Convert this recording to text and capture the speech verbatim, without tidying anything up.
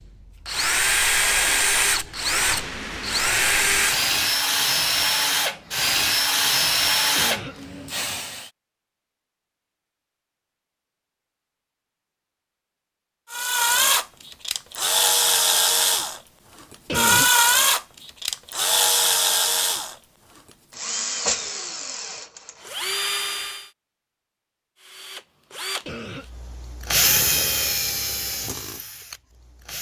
(no speech)